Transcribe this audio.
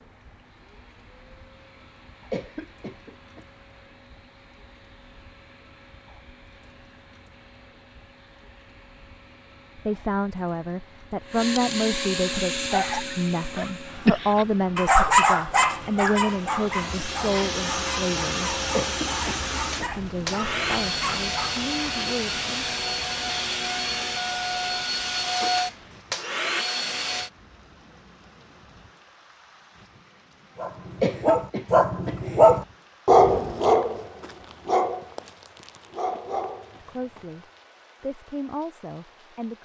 They found, however, that from that mercy they could expect nothing, for all the men were put to death, and the women and children were sold into slavery. And the rest also is smooth words. Closely. This came also, and the